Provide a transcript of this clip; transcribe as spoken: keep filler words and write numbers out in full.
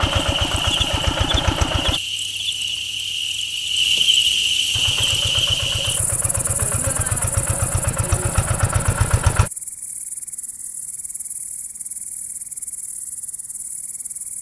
(no speech)